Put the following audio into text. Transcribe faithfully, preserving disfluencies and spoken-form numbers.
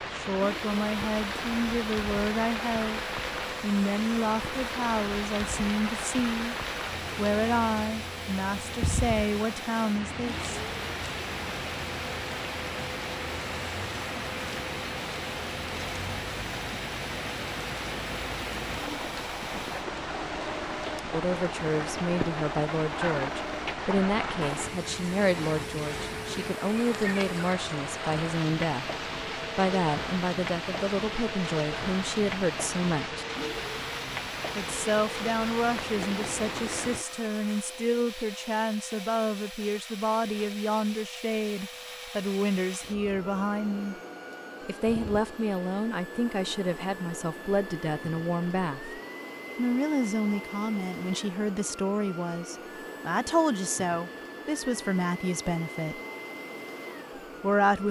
Forth on my head came the word I held, in many lofty towers I seemed to see. Where it I, Master, say, what town is this? Old overtures made to her by Lord George, but in that case, had she married Lord George, she could only have been made a marchioness by his own death. By that, and by the death of the little Popenjoy of whom she had heard so much. Itself down rushes into such a cistern, and still perchance above appears the body of yonder shade that winters here behind me. If they had left me alone, I think I should have had myself bled to death in a warm bath. Marilla's only comment when she heard the story was, "I told you so." This was for Matthew's benefit. Whereat